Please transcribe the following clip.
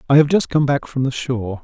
I have just come back from the shore.